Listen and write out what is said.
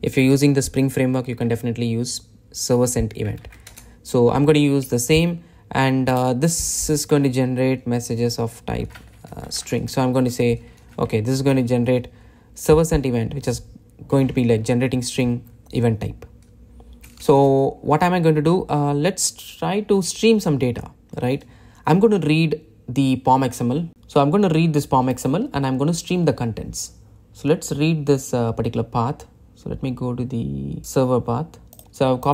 If you're using the Spring framework, you can definitely use server sent event. So I'm going to use the same, and this is going to generate messages of type string. So I'm going to say, okay, this is going to generate server sent event, which is going to be like generating string event type. So what am I going to do? Let's try to stream some data, right? I'm going to read the POM XML. So I'm going to read this POM XML and I'm going to stream the contents. So let's read this particular path. So let me go to the server path. So I've copied